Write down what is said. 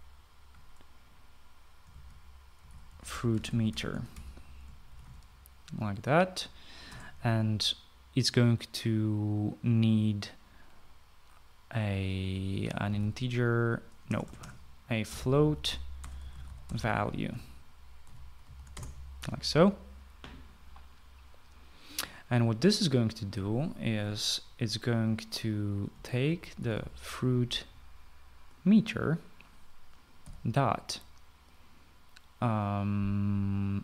fruit meter, like that. And it's going to need an integer, nope, a float value, like so. And what this is going to do is it's going to take the fruit meter dot